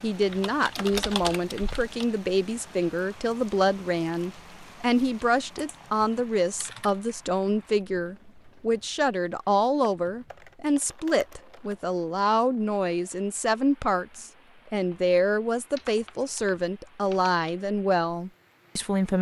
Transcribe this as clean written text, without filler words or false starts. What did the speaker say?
He did not lose a moment in pricking the baby's finger till the blood ran, and he brushed it on the wrists of the stone figure, which shuddered all over and split with a loud noise in 7 parts, and there was the faithful servant alive and well. Useful information.